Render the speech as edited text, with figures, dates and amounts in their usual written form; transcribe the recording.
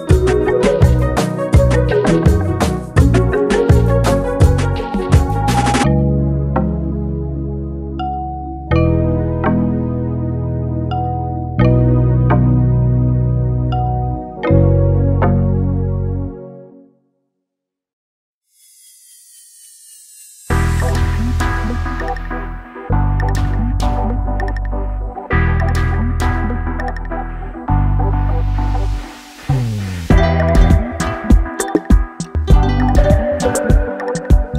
(no speech)